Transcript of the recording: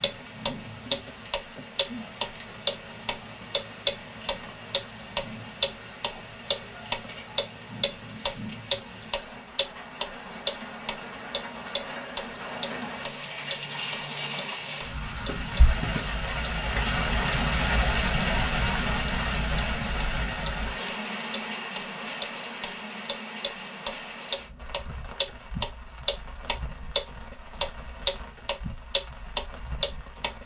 (no speech)